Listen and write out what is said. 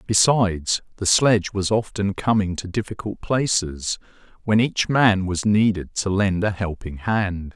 Besides, the sledge was often coming to difficult places when each man was needed to lend a helping hand.